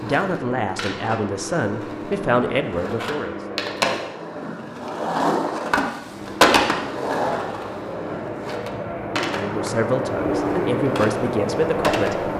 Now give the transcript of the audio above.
Down at last and out in the sun, we found Edward the forest. We moved several times, and every verse begins with a couplet.